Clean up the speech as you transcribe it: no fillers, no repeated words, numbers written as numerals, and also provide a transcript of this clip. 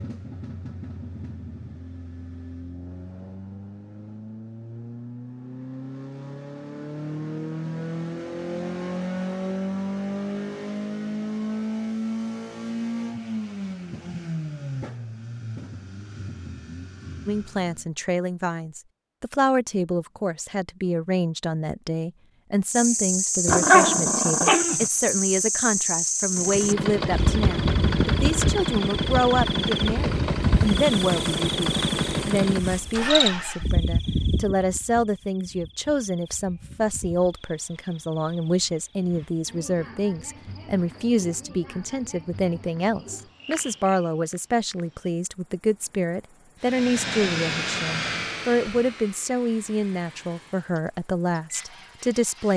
Plants and trailing vines. The flower table, of course, had to be arranged on that day, and some things for the refreshment table. It certainly is a contrast from the way you've lived up to now. If these children will grow up and get married, and then where will you be? Then you must be willing, said Brenda, to let us sell the things you have chosen if some fussy old person comes along and wishes any of these reserved things, and refuses to be contented with anything else. Mrs. Barlow was especially pleased with the good spirit that her niece Julia had shown, for it would have been so easy and natural for her at the last to display